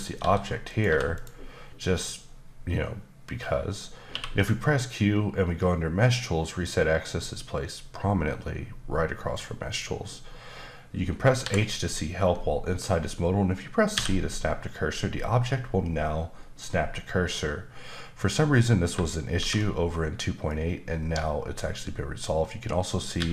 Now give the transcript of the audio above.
the object here, just, you know, because if we press Q and we go under Mesh Tools, Reset Axis is placed prominently right across from Mesh Tools. You can press H to see help while inside this modal, and if you press C to snap to cursor, the object will now snap to cursor. For some reason this was an issue over in 2.8, and now it's actually been resolved. You can also see